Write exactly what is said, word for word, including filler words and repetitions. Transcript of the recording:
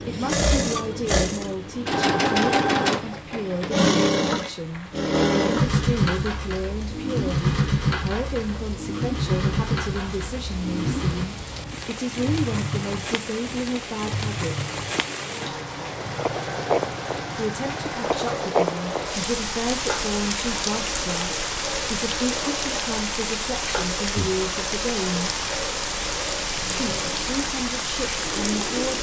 It must be the idea of moral teaching immediately and pure deliberate action, then the stream will be clear and pure. However inconsequential the habit of indecision may seem, it is really one of the most disabling of bad habits. The attempt to catch up with man and hit a fair football on two bicycles is a frequent and harmful deflection from the rules of the game. Think of three hundred ships coming towards